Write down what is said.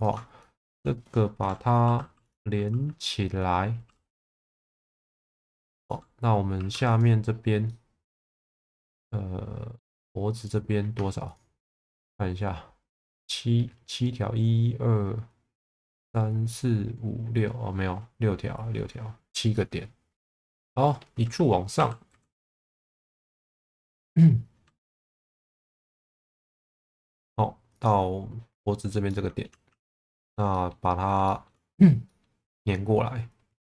哦，这个把它连起来。哦，那我们下面这边，脖子这边多少？看一下，7条，1、2、3、4、5、6，哦，没有6条，6条，7个点。好，一处往上。好，到脖子这边这个点，那把它粘过来。